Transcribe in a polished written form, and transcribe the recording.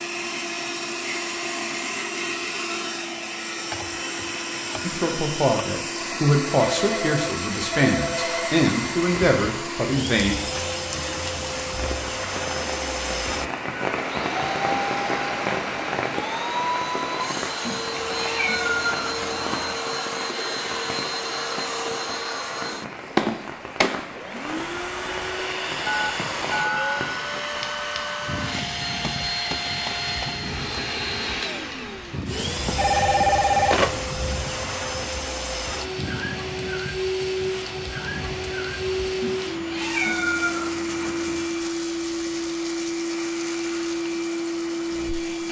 Trafalgar, who had fought so fiercely with the Spaniards, and who endeavored, but in vain,